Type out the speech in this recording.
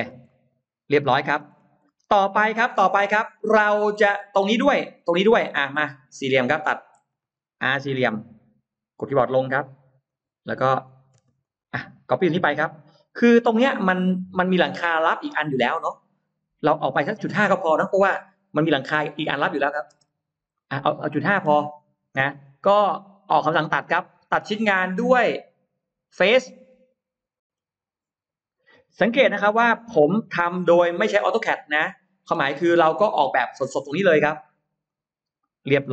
เรียบร้อยครับต่อไปครับเราจะตรงนี้ด้วยมาสี่เหลี่ยมครับตัดสี่เหลี่ยมกดคีย์บอร์ดลงครับแล้วก็copy นี้ไปครับคือตรงเนี้ยมันมีหลังคารับอีกอันอยู่แล้วเนาะเราเอาไปสัก 0.5 ก็พอนะเพราะว่ามันมีหลังคาอีกอันรับอยู่แล้วครับเอา 0.5 พอนะก็ออกคำสั่งตัดครับตัดชิ้นงานด้วย Face สังเกตนะครับว่าผมทำโดยไม่ใช้ AutoCAD นะความหมายคือเราก็ออกแบบสดๆตรงนี้เลยครับเรียบ